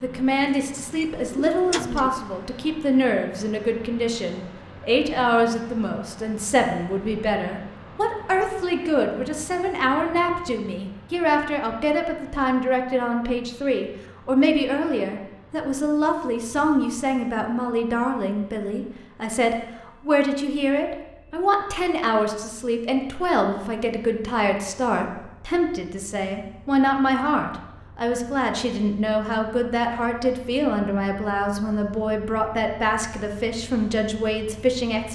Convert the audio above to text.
The command is to sleep as little as possible to keep the nerves in a good condition. 8 hours at the most, and 7 would be better. What earthly good would a 7-hour nap do me? Hereafter I'll get up at the time directed on page 3, or maybe earlier. That was a lovely song you sang about Molly Darling, Billy. I said, where did you hear it? I want 10 hours to sleep, and 12 if I get a good tired start. Tempted to say, why not my heart? I was glad she didn't know how good that heart did feel under my blouse when the boy brought that basket of fish from Judge Wade's fishing expedition.